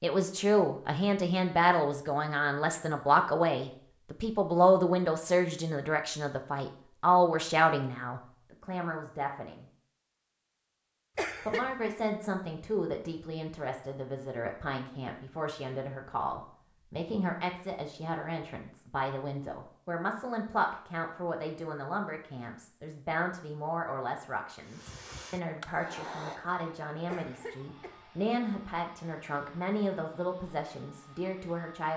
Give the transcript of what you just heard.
It was true. A hand-to-hand battle was going on less than a block away. The people below the window surged in the direction of the fight. All were shouting now. The clamor was deafening. But Margaret said something too that deeply interested the visitor at Pine Camp before she ended her call, making her exit as she had her entrance, by the window. Where muscle and pluck count for what they do in the lumber camps, there's bound to be more or less ructions. In her departure from the cottage on Amity Street, Nan had packed in her trunk many of those little possessions dear to her childhood.